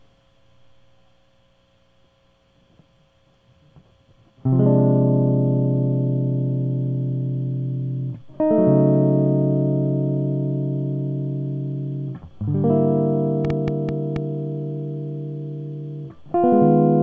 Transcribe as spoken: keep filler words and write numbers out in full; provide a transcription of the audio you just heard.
(no speech)